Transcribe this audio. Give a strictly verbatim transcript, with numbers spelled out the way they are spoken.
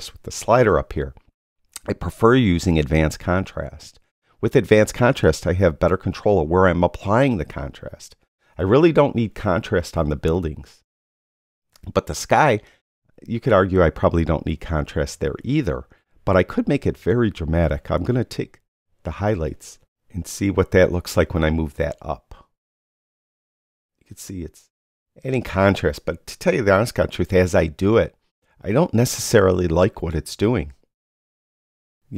with the slider up here. I prefer using advanced contrast. With advanced contrast, I have better control of where I'm applying the contrast. I really don't need contrast on the buildings. But the sky, you could argue I probably don't need contrast there either, but I could make it very dramatic. I'm going to take the highlights and see what that looks like when I move that up. You can see it's adding contrast, but to tell you the honest God truth, as I do it, I don't necessarily like what it's doing.